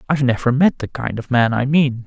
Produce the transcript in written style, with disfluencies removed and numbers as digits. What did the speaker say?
I've never met the kind of man I mean.